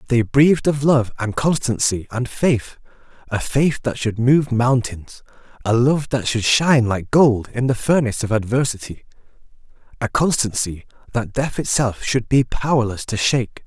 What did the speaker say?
They breathed of love and constancy and faith, a faith that should move mountains, a love that should shine like gold in the furnace of adversity, a constancy that death itself should be powerless to shake,